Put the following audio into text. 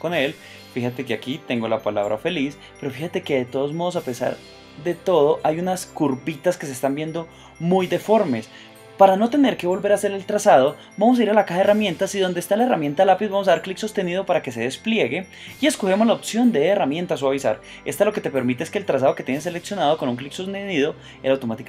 con él. Fíjate que aquí tengo la palabra feliz, pero fíjate que de todos modos, a pesar de todo, hay unas curvitas que se están viendo muy deformes. Para no tener que volver a hacer el trazado, vamos a ir a la caja de herramientas y donde está la herramienta lápiz vamos a dar clic sostenido para que se despliegue y escogemos la opción de herramienta suavizar. Esta lo que te permite es que el trazado que tienes seleccionado con un clic sostenido, él automáticamente